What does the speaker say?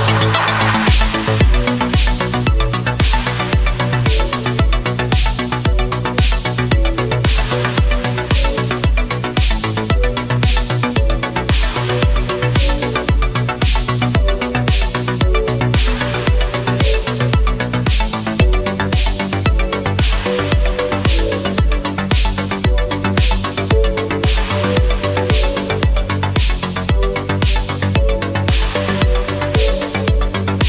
(no speech)